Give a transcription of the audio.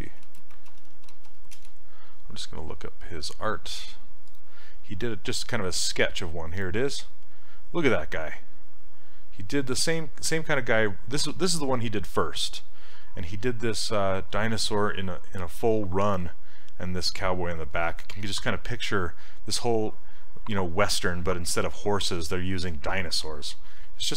I'm just going to look up his art. He did just kind of a sketch of one. Here it is. Look at that guy. He did the same kind of guy. This is the one he did first, and he did this dinosaur in a full run, and this cowboy in the back. You can just kind of picture this whole, you know, Western, but instead of horses, they're using dinosaurs.